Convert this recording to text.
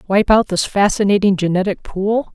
Wipe out this fascinating genetic pool?